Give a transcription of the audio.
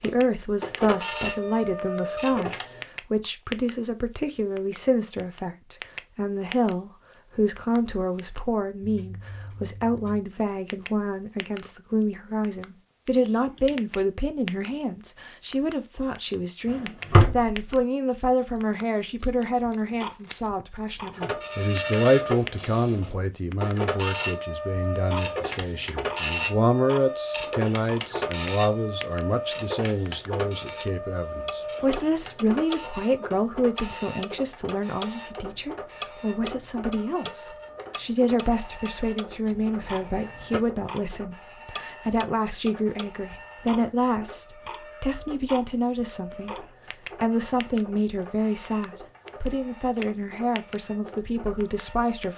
The earth was thus better lighted than the sky, which produces a particularly sinister effect, and the hill, whose contour was poor and mean, was outlined vague and wan against the gloomy horizon. If it had not been for the pin in her hands, she would have thought she was dreaming. Then, flinging the feather from her hair, she put her head on her hands and sobbed passionately. It is delightful to contemplate the amount of work which is being done at the station. The agglomerates, kenytes, and lavas are much the same as those at Cape Evans. Was this really the quiet girl who had been so anxious to learn all he could teach her, or was it somebody else? She did her best to persuade him to remain with her, but he would not listen. And at last she grew angry. Then at last Daphne began to notice something, and the something made her very sad. Putting the feather in her hair for some of the people who despised her